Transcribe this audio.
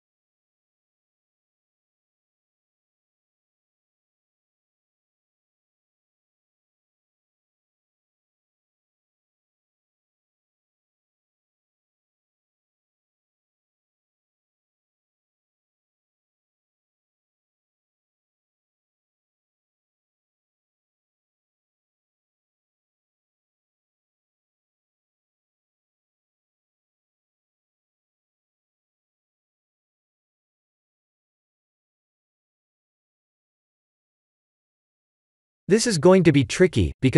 This is going to be tricky, because